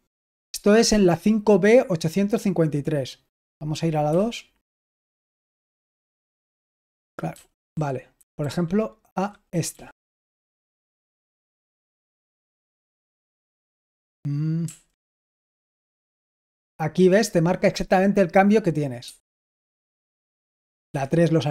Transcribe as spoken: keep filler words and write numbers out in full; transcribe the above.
Esto es en la cinco B ochocientos cincuenta y tres. Vamos a ir a la dos. Claro, vale. Por ejemplo, a esta. Mm. Aquí ves, te marca exactamente el cambio que tienes. La tres los